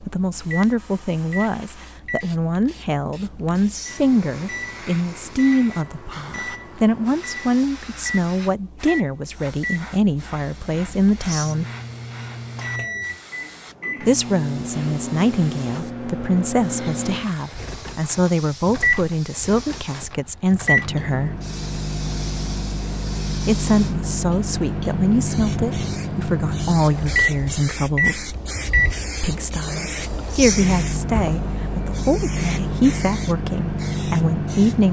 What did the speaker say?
But the most wonderful thing was that when one held one's finger in the steam of the pot, then at once one could smell what dinner was ready in any fireplace in the town. This rose and this nightingale the Princess was to have, and so they were both put into silver caskets and sent to her. Its scent was so sweet that when you smelt it, you forgot all your cares and troubles. Pigsty, here he had to stay, but the whole day he sat working, and when evening